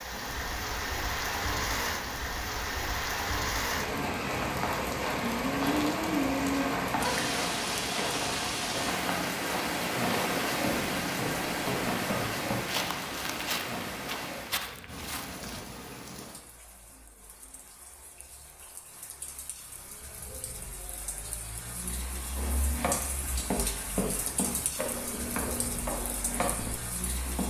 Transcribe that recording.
(no speech)